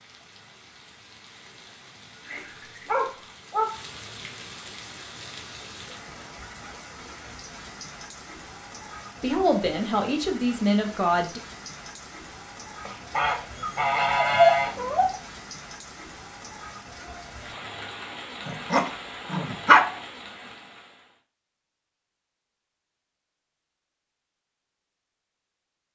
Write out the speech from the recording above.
Behold then how each of these men of God